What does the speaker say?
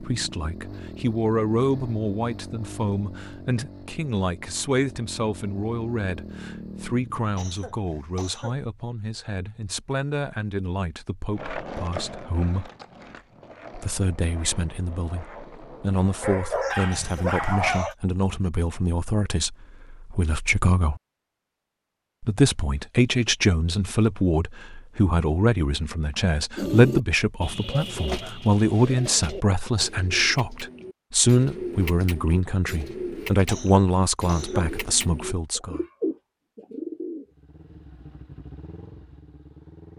Priest-like, he wore a robe more white than foam, and king-like swathed himself in royal red. 3 crowns of gold rose high upon his head. In splendor and in light the Pope passed home. The 3rd day we spent in the building, and on the 4th, Ernest having got permission and an automobile from the authorities, we left Chicago. At this point, H.H. Jones and Philip Ward, who had already risen from their chairs, led the bishop off the platform, while the audience sat breathless and shocked. Soon we were in the green country, and I took one last glance back at the smoke-filled sky.